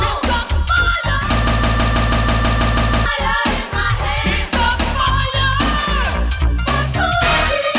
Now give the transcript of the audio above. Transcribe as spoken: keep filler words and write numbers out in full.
(no speech)